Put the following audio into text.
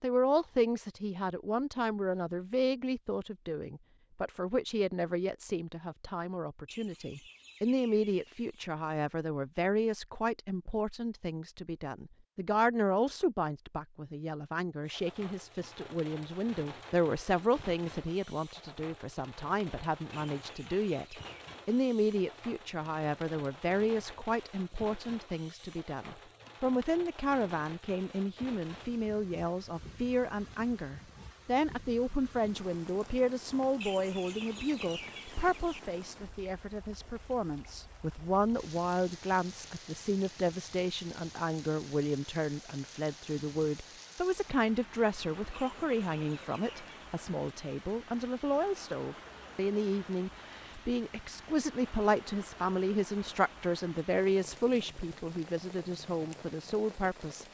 They were all things that he had at one time or another vaguely thought of doing, but for which he had never yet seemed to have time or opportunity. In the immediate future, however, there were various quite important things to be done. The gardener also bounced back with a yell of anger, shaking his fist at William's window. There were several things that he had wanted to do for some time, but hadn't managed to do yet. In the immediate future, however, there were various quite important things to be done. From within the caravan came inhuman female yells of fear and anger. Then at the open French window appeared a small boy holding a bugle, purple-faced with the effort of his performance. With one wild glance at the scene of devastation and anger, William turned and fled through the wood. There was a kind of dresser with crockery hanging from it, a small table and a little oil stove. In the evening, being exquisitely polite to his family, his instructors, and the various foolish people who visited his home for the sole purpose